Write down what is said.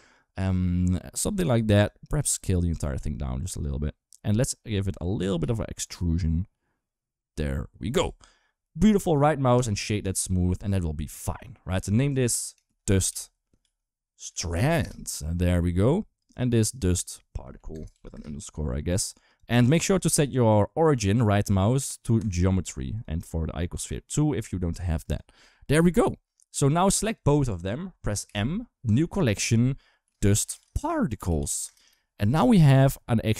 Something like that. Perhaps scale the entire thing down just a little bit. And let's give it a little bit of an extrusion. There we go. Beautiful. Right mouse and shade that smooth, and that will be fine, right? So name this dust strands. And there we go. And this dust particle with an underscore, I guess. And make sure to set your origin, right mouse, to geometry, and for the icosphere too, if you don't have that. There we go. So now select both of them, press M, new collection, dust particles. And now we have an